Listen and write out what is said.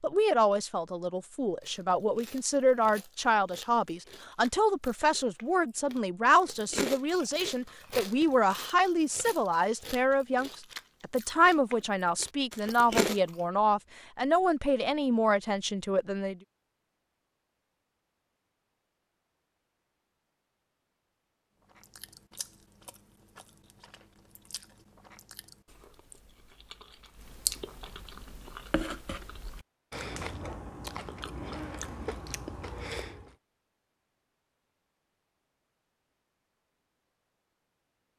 but we had always felt a little foolish about what we considered our childish hobbies, until the professor's words suddenly roused us to the realization that we were a highly civilized pair of youngsters. At the time of which I now speak, the novelty had worn off, and no one paid any more attention to it than they do.